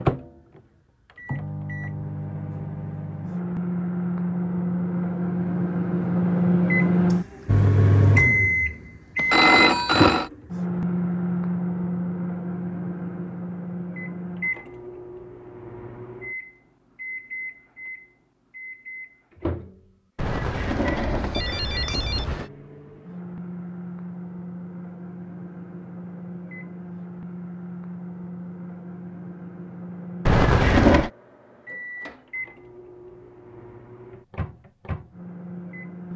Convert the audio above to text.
(no speech)